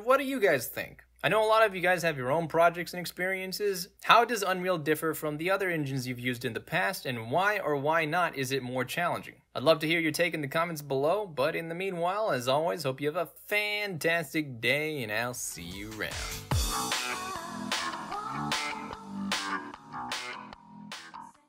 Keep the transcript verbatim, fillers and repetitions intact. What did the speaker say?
What do you guys think? I know a lot of you guys have your own projects and experiences. How does Unreal differ from the other engines you've used in the past, and why or why not is it more challenging? I'd love to hear your take in the comments below, but in the meanwhile, as always, hope you have a fantastic day, and I'll see you around.